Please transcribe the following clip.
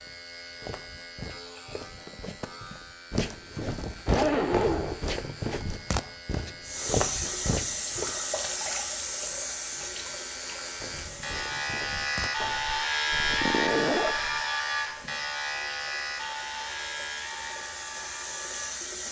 (no speech)